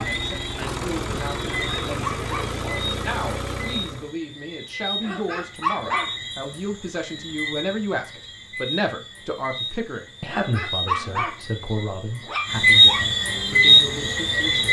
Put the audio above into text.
Now, please believe me, it shall be yours tomorrow. I'll yield possession to you whenever you ask it, but never to Arthur Pickering. Heaven, Father, sir, said poor Robin, happy